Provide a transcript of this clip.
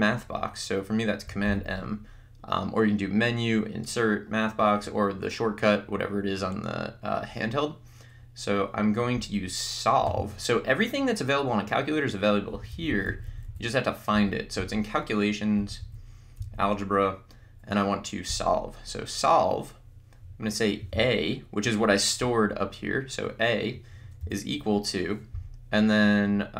MathBox. So for me, that's Command M. Or you can do Menu, Insert, MathBox, or the shortcut, whatever it is on the handheld. So I'm going to use Solve. So everything that's available on a calculator is available here. You just have to find it. So it's in Calculations, Algebra, and I want to solve. So solve, I'm going to say A, which is what I stored up here. So A is equal to, and then